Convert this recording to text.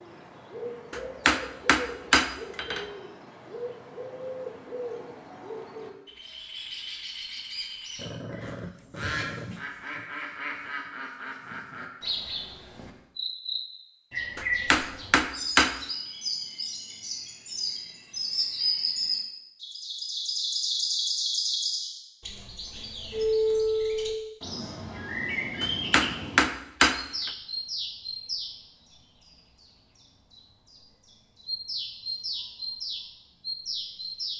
(no speech)